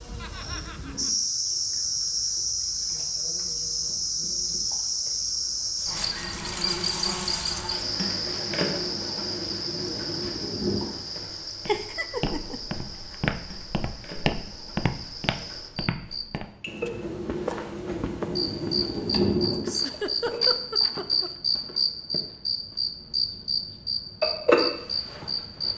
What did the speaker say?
(no speech)